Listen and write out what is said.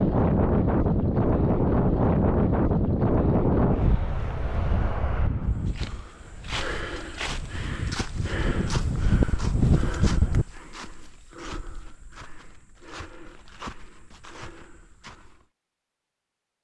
(no speech)